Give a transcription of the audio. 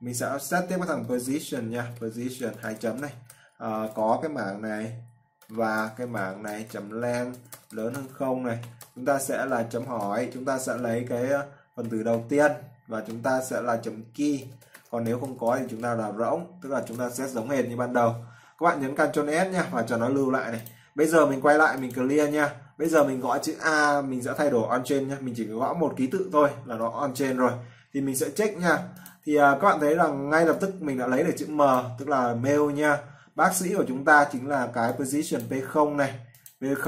mình sẽ set tiếp cái thằng position nha, position 2 chấm này, có cái mảng này và cái mảng này chấm len lớn hơn 0 này, chúng ta sẽ là chấm hỏi, chúng ta sẽ lấy cái phần từ đầu tiên và chúng ta sẽ là chấm key, còn nếu không có thì chúng ta là rỗng, tức là chúng ta sẽ giống hệt như ban đầu. Các bạn nhấn Ctrl S nha và cho nó lưu lại này. Bây giờ mình quay lại mình clear nha. Bây giờ mình gõ chữ A, mình sẽ thay đổi on chain nha, mình chỉ gõ một ký tự thôi là nó on chain rồi. Thì mình sẽ check nha. Thì các bạn thấy là ngay lập tức mình đã lấy được chữ M, tức là mail nha. Bác sĩ của chúng ta chính là cái position P0 này.